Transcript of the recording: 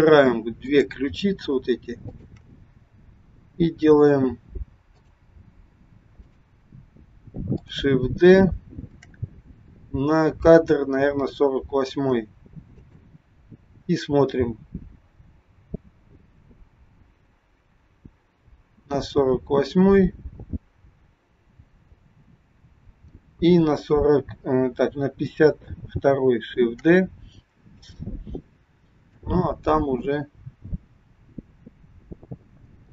Убираем 2 ключицы вот эти и делаем Shift-D на кадр, наверное, 48 и смотрим на 48 и на 52 Shift-D. Ну а там уже